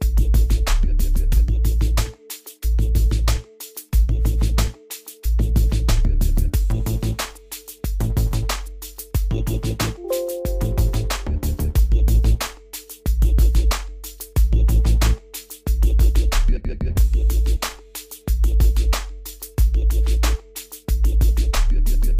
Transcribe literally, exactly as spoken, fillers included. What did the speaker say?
Good, good, good.